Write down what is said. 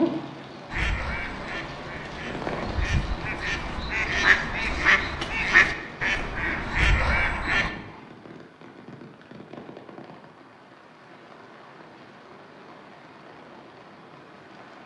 (no speech)